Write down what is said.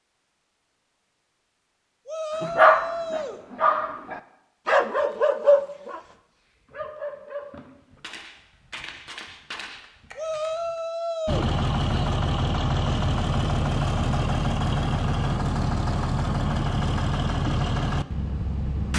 (no speech)